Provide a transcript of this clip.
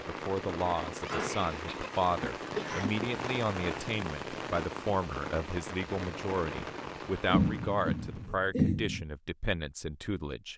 before the laws of the Son with the Father, immediately on the attainment by the former of his legal majority, without regard to the prior condition of dependence and tutelage.